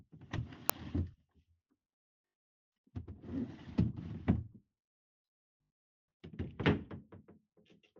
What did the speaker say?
(no speech)